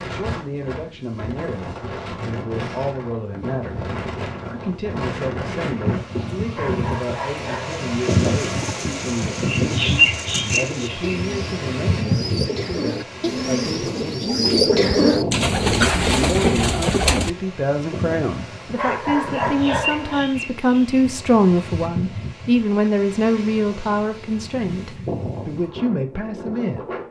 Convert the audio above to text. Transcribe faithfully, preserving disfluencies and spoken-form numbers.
Short the introduction of my narrative, and with all the relevant matter. Our contentment was assembled. Felipe was about eight or ten years of age when he was commissioned. Having the few years of remaining of his career, I think the industry more than fifty thousand crowns. The fact is that things sometimes become too strong for one, even when there is no real power of constraint. To which you may pass them in.